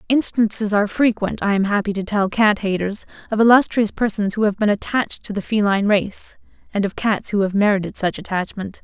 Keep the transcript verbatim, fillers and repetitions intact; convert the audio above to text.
Instances are frequent, I am happy to tell cat haters, of illustrious persons who have been attached to the feline race, and of cats who have merited such attachment.